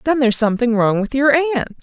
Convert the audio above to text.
then there's something wrong with your aunt.